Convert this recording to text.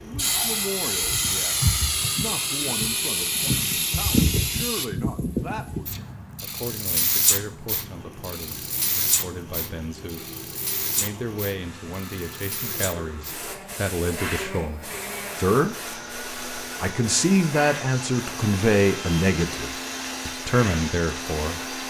Memorial, yes. Not the one in front of Washington Palace. Surely not that one. Accordingly, the greater portion of the party, escorted by Ben-Zoof, made their way into one of the adjacent galleries that led to the shore. Sir, I conceive that answer to convey a negative. Determined, therefore,